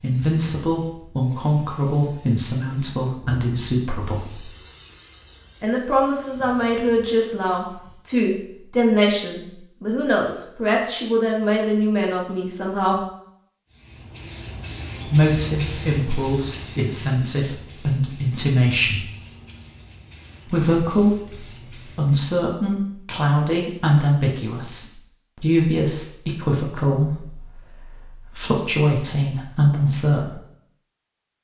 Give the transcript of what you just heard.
invincible, unconquerable, insurmountable, and insuperable. And the promises I made her just now, too. Damnation. But who knows, perhaps she would have made a new man of me somehow. Motive, impulse, incentive, and intimation. Equivocal, uncertain, cloudy, and ambiguous. Dubious, equivocal, fluctuating, and uncertain.